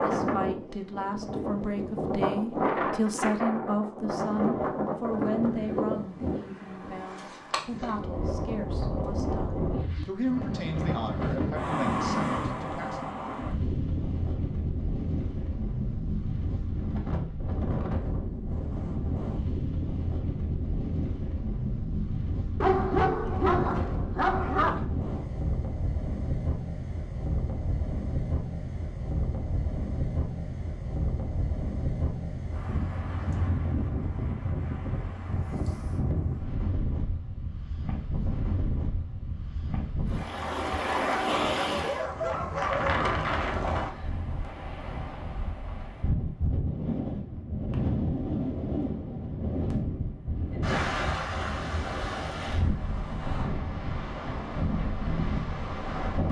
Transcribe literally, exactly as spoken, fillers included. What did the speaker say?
This fight did last for break of day, till setting of the sun, for when they rung the evening bell, the battle scarce was done. To him pertains the honor of having been sent to Castle.